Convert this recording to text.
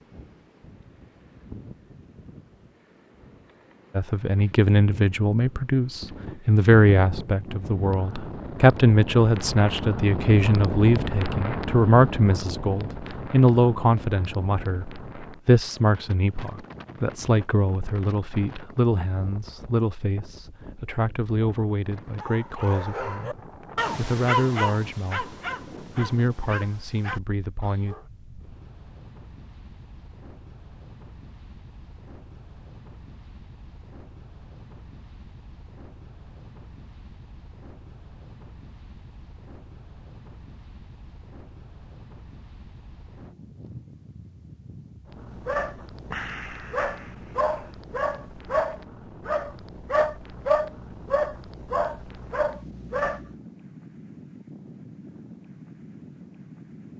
Death of any given individual may produce in the very aspect of the world. Captain Mitchell had snatched at the occasion of leave-taking to remark to Mrs. Gold, in a low confidential mutter, "This marks an epoch. That slight girl with her little feet, little hands, little face, attractively overweighted by great coils of hair, with a rather large mouth, whose mere parting seemed to breathe upon you